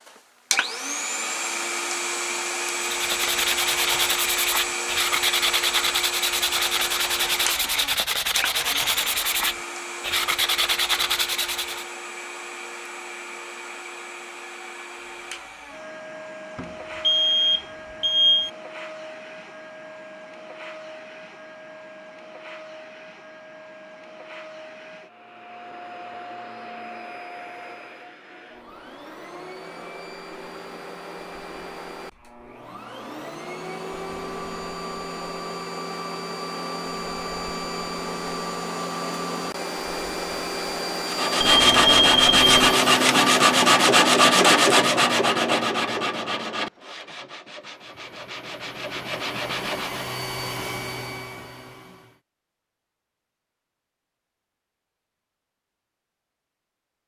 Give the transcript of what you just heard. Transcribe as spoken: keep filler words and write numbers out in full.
(no speech)